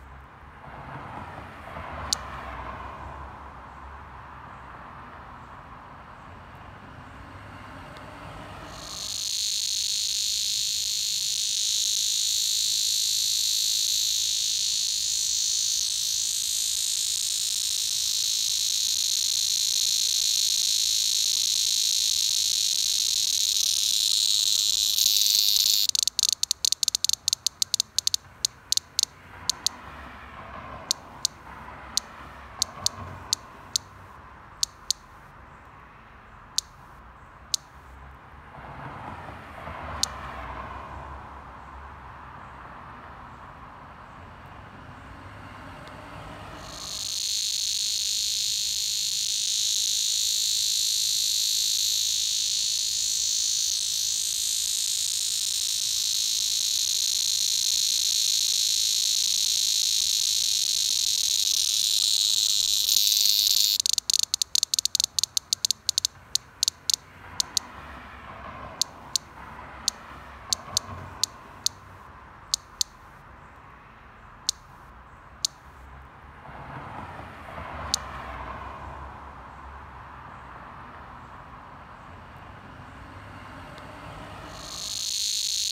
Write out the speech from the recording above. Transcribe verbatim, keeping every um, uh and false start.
(no speech)